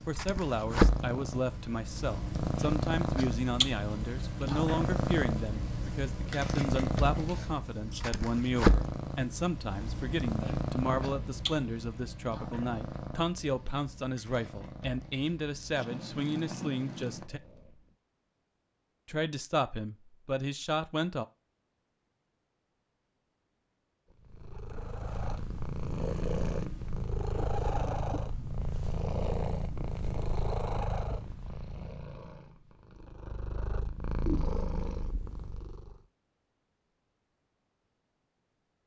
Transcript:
For several hours I was left to myself, sometimes musing on the islanders, but no longer fearing them, because the captain's unflappable confidence had won me over, and sometimes forgetting them to marvel at the splendors of this tropical night. Conseil pounced on his rifle and aimed at a savage swinging a sling tried to stop him, but his shot went off.